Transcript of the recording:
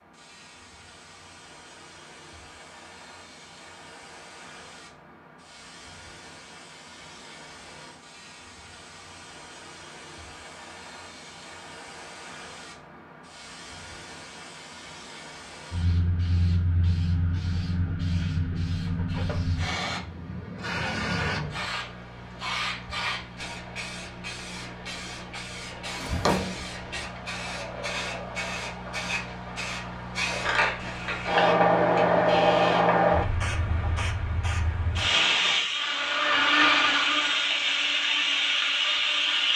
(no speech)